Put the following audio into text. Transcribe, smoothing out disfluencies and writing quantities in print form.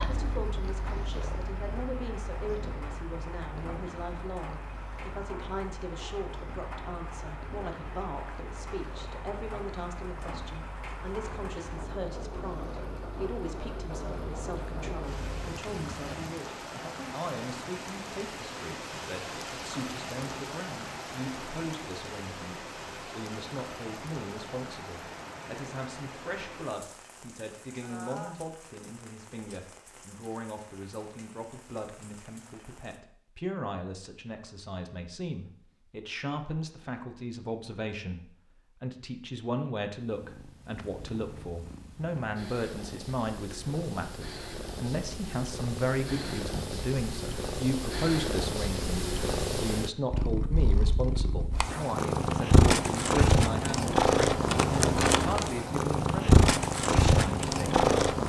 Mr. Thornton was conscious that he had never been so irritable as he was now in all his life long. He felt inclined to give a short, abrupt answer, more like a bark than a speech, to everyone that asked him a question, and this consciousness hurt his pride. He had always piqued himself with self-control. Control himself he would. I think I am a sweeping Baker Street, he said, suit us down to the ground. You proposed this arrangement, so you must not hold me responsible. Let us have some fresh blood, he said, digging a long bodkin into his finger and drawing off the resulting drop of blood from the chemical pipette. Puerile as such an exercise may seem, it sharpens the faculties of observation and teaches one where to look and what to look for. No man burdens his mind with small matters unless he has some very good reason for doing so. You proposed this arrangement, so you must not hold me responsible. How are you? Said the Lord, gripping my hand. Hardly a given impression.